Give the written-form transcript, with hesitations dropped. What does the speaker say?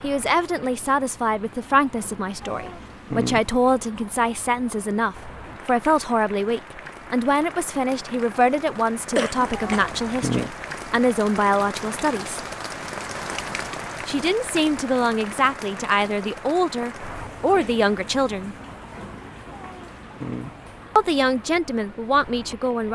He was evidently satisfied with the frankness of my story, which I told in concise sentences enough, for I felt horribly weak, and when it was finished he reverted at once to the topic of natural history and his own biological studies. She didn't seem to belong exactly to either the older or the younger children. The young gentleman will want me to go and